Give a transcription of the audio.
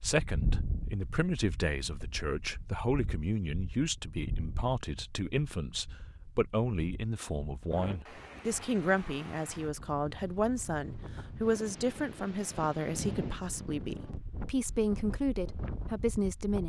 Second, in the primitive days of the Church, the Holy Communion used to be imparted to infants, but only in the form of wine. This King Grumpy, as he was called, had one son who was as different from his father as he could possibly be. Peace being concluded, her business diminished.